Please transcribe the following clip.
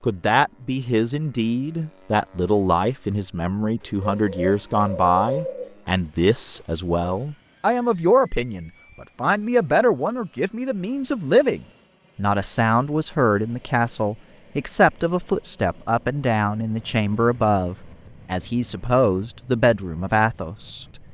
Could that be his indeed, that little life in his memory 200 years gone by, and this as well? I am of your opinion, but find me a better one or give me the means of living. Not a sound was heard in the castle, except of a footstep up and down in the chamber above, as he supposed the bedroom of Athos.